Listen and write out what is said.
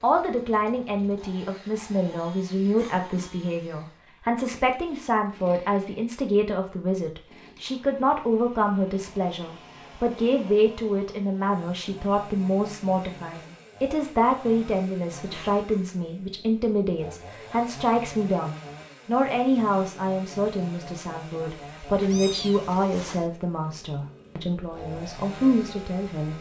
All the declining enmity of Miss Milner was renewed at this behaviour; and suspecting Sandford as the instigator of the visit, she could not overcome her displeasure, but gave way to it in a manner she thought the most mortifying. It is that very tenderness which frightens me, which intimidates, and strikes me dumb; nor any house, I am certain, Mr. Sandford, but in which you are yourself the master. Such employers often used to tell her